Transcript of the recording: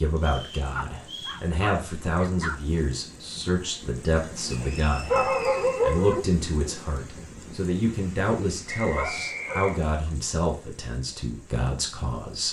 about God, and have for thousands of years searched the depths of the Godhead and looked into its heart, so that you can doubtless tell us how God himself attends to God's cause.